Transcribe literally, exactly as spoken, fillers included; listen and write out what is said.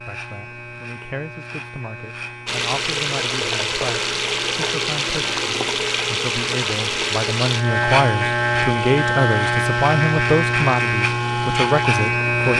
that when he carries his goods to market and offers them at a reasonable price, he shall find purchasers, and shall be able, by the money he acquires, to engage others to supply him with those commodities which are requisite for